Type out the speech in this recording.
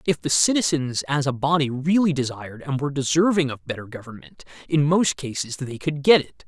If the citizens as a body really desired and were deserving of better government, in most cases they could get it.